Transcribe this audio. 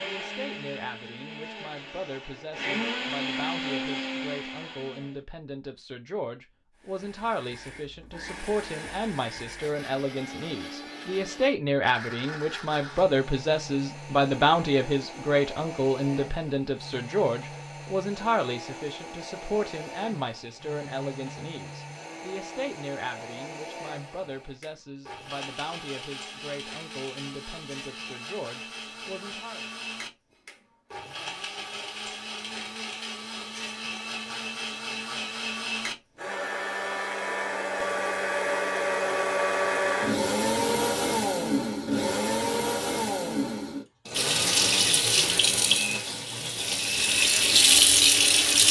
an estate near Aberdeen, which my brother possessing by the bounty of his great uncle independent of Sir George, was entirely sufficient to support him and my sister in elegance and ease. The estate near Aberdeen, which my brother possesses by the bounty of his great uncle independent of Sir George, was entirely sufficient to support him and my sister in elegance and ease. The estate near Aberdeen, which my brother possesses by the bounty of his great uncle independent of Sir George, was entirely...